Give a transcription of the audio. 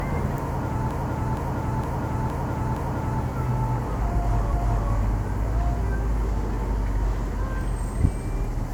(no speech)